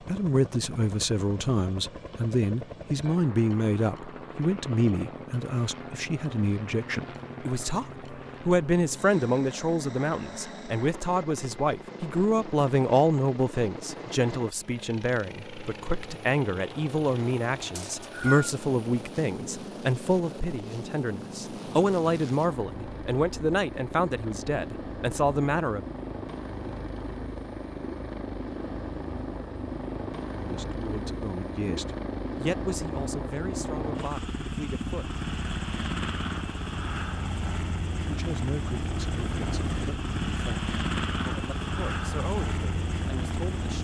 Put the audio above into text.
Adam read this over several times, and then, his mind being made up, he went to Mimi and asked if she had any objection. It was Todd, who had been his friend among the trolls of the mountains, and with Todd was his wife. He grew up loving all noble things, gentle of speech and bearing, but quick to anger at evil or mean actions, merciful of weak things, and full of pity and tenderness. Owen alighted marveling, and went to the knight and found that he was dead, and saw the matter of Yet was he also very strong of body, fleet of foot. Which has no greatness of offense. Sir Owen and was told that the